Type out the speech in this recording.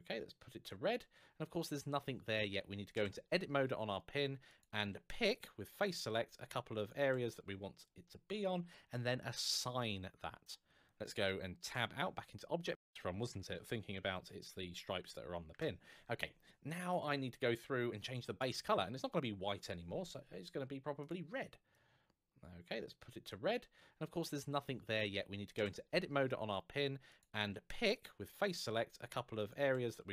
Okay, let's put it to red. And of course, there's nothing there yet. We need to go into edit mode on our pin and pick with face select a couple of areas that we want it to be on, and then assign that. Let's go and tab out back into object from, wasn't it? Thinking about it's the stripes that are on the pin. Okay, now I need to go through and change the base color, and it's not going to be white anymore, so it's going to be probably red. Okay, let's put it to red. And of course, there's nothing there yet. We need to go into edit mode on our pin and pick with face select a couple of areas that we